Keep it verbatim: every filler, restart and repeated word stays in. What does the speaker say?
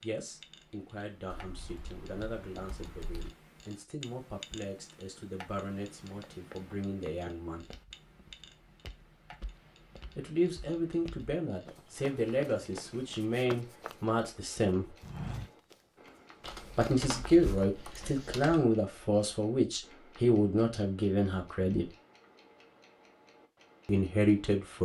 Yes, inquired Durham Sweeting with another glance at Beverly, and still more perplexed as to the baronet's motive for bringing the young man. It leaves everything to Bernard, save the legacies, which remain much the same. But Missus Gilroy still clung with a force for which he would not have given her credit. Inherited from